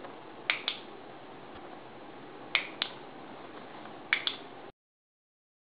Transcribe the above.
(no speech)